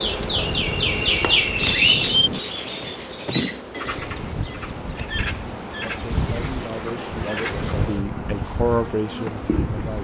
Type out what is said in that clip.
Okay, so I love it and love it. The incorporation of like